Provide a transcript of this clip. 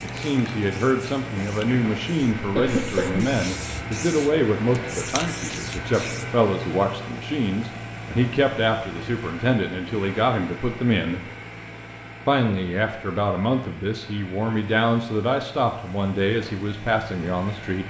It seems he had heard something of a new machine for registering the men that did away with most of the timekeepers except for the fellows who watched the machines, and he kept after the superintendent until he got him to put them in. Finally, after about a month of this, he wore me down so that I stopped him one day as he was passing me on the street